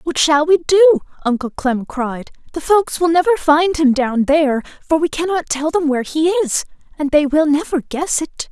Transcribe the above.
"What shall we do?" Uncle Clem cried. "The folks will never find him down there, for we cannot tell them where he is, and they will never guess it."